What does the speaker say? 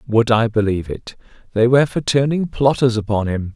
Would I believe it? They were for turning plotters upon him.